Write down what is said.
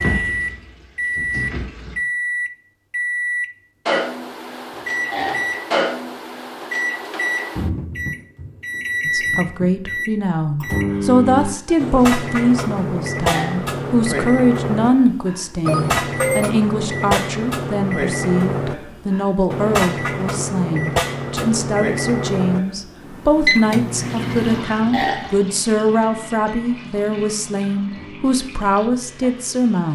Of great renown. So thus did both these nobles stand, whose courage none could stand. An English archer then perceived the noble earl was slain, and stout Sir James, both knights of good account. Good Sir Ralph Raby there was slain, whose prowess did surmount.